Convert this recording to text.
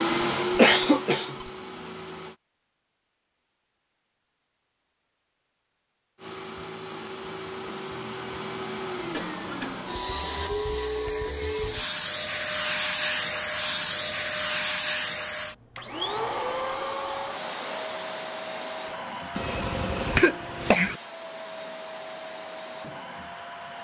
(no speech)